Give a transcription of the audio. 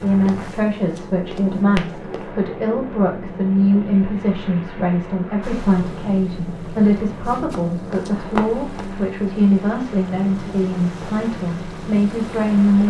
imminent pressures which it might, could ill brook the new impositions raised on every slight occasion, and it is probable that the flaw which was universally known to be entitled made his reign the more